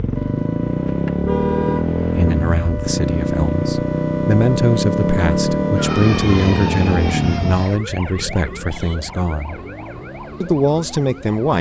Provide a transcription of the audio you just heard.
in and around the city of Elms. Mementos of the past, which bring to the younger generation knowledge and respect for things gone. The walls to make them white